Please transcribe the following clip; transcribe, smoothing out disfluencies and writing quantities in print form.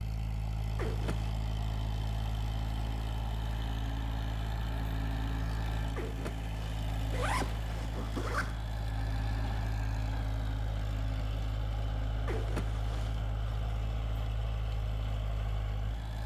(no speech)